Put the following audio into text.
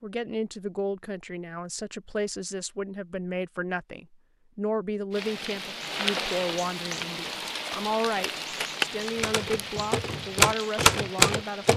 We're getting into the gold country now, and such a place as this wouldn't have been made for nothing, nor be the living camp of a few poor wandering Indians. I'm all right. Standing on a big block, the water rushing along about a foot